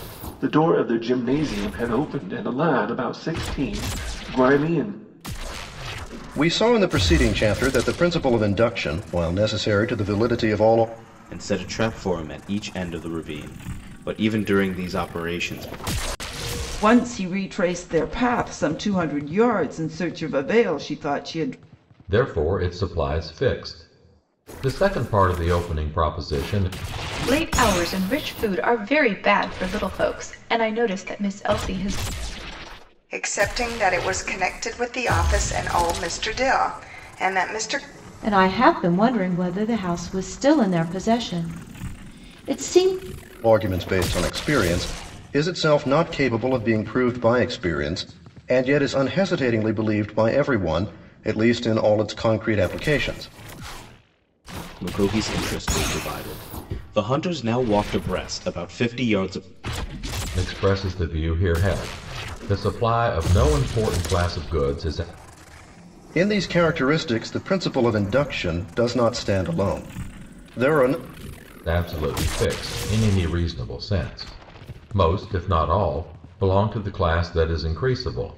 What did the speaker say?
The door of the gymnasium had opened, and a lad about 16, grimy and... We saw in the preceding chapter that the principle of induction, while necessary to the validity of all... and set a trap for him at each end of the ravine. But even during these operations... Once he retraced their path some 200 yards in search of a veil she thought she had... Therefore, its supply is fixed. The second part of the opening proposition... Late hours and rich food are very bad for little folks, and I noticed that Miss Elsie has... Accepting that it was connected with the office and old Mr. Dill, and that Mr... And I have been wondering whether the house was still in their possession. It seemed... Arguments based on experience is itself not capable of being proved by experience, and yet is unhesitatingly believed by everyone, at least in all its concrete applications. Mukogi's interest was divided. The hunters now walked abreast, about 50 yards expresses the view here held. The supply of no important class of goods is... In these characteristics, the principle of induction does not stand alone. There are... absolutely fixed, in any reasonable sense. Most, if not all, belong to the class that is increasable.